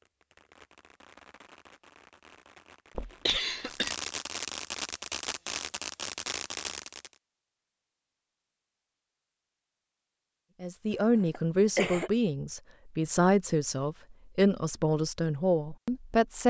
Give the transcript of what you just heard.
As the only conversable beings besides herself in Osbaldistone Hall. But